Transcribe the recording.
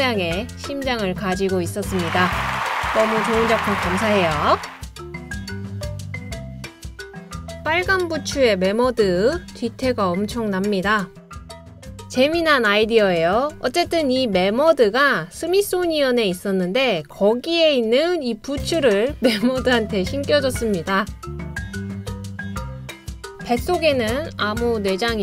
땅의 심장을 가지고 있었습니다. 너무 좋은 작품 감사해요. 빨간 부추의 매머드 뒤태가 엄청납니다. 재미난 아이디어예요. 어쨌든 이 매머드가 스미소니언에 있었는데 거기에 있는 이 부추를 매머드한테 신겨줬습니다. 뱃속에는 아무 내장이